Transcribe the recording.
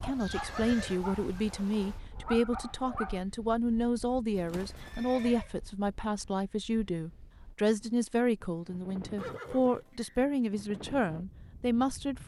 I cannot explain to you what it would be to me to be able to talk again to one who knows all the errors and all the efforts of my past life as you do. Dresden is very cold in the winter, for, despairing of his return, they mustered